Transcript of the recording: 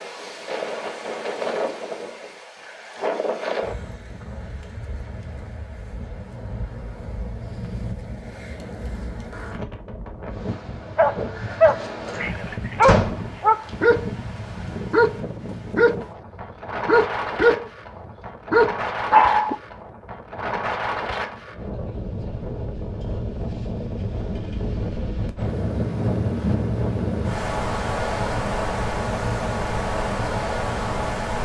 (no speech)